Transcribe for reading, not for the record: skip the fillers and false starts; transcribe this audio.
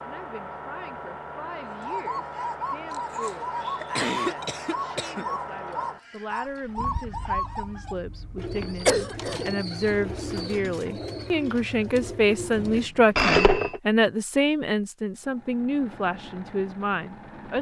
And I've been crying for 5 years. Damn fool. The latter removed his pipe from his lips with dignity and observed severely. And Grushenka's face suddenly struck him, and at the same instant something new flashed into his mind.